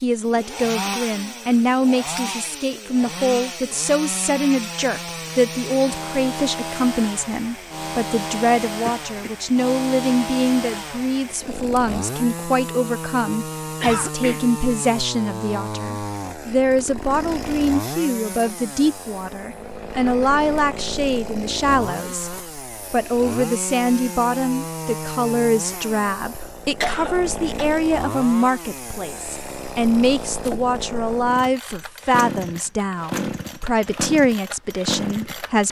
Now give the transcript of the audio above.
He has let go of Grim, and now makes his escape from the hole with so sudden a jerk that the old crayfish accompanies him. But the dread of water, which no living being that breathes with lungs can quite overcome, has taken possession of the otter. There is a bottle green hue above the deep water, and a lilac shade in the shallows. But over the sandy bottom, the color is drab. It covers the area of a marketplace, and makes the water alive for fathoms down. Privateering expedition has